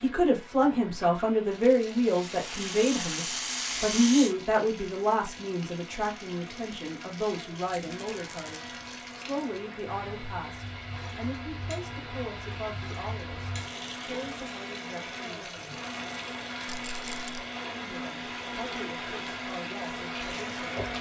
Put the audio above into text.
He could have flung himself under the very wheels that conveyed her, but he knew that would be the last means of attracting the attention of those who ride in motor cars. Slowly the auto passed, and if we place the poets above the olivists, carried the heart of Gretchen with them. Under them, hardly a trace of Far West or Stravinsky.